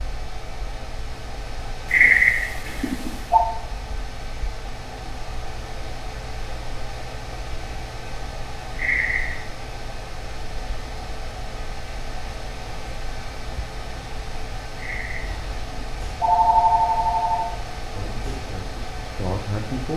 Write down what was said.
Dort hatten wir